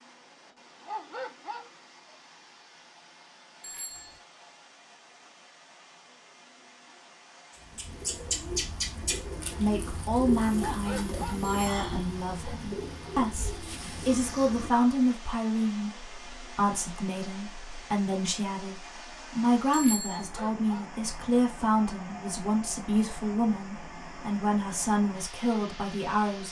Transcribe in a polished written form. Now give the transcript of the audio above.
Make all mankind admire and love him. Yes, it is called the Fountain of Pyrene, answered the maiden, and then she added, my grandmother has told me that this clear fountain was once a beautiful woman, and when her son was killed by the arrows